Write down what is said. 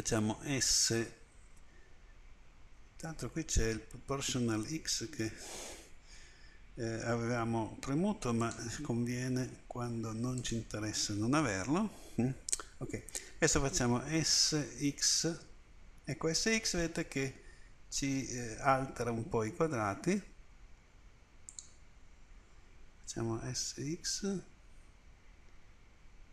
Facciamo S, tanto qui c'è il proportional X che avevamo premuto, ma conviene quando non ci interessa non averlo. Ok, adesso facciamo Sx, ecco Sx vedete che ci altera un po' i quadrati. Facciamo Sx,